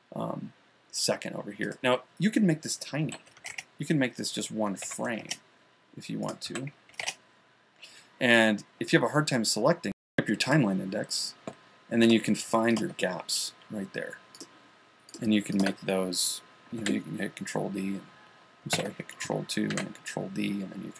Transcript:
second over here. Now, you can make this tiny. You can make this just one frame if you want to. And if you have a hard time selecting, type your timeline index, and then you can find your gaps right there. And you can make those, you can hit Control D, hit Control 2 and Control D, and then you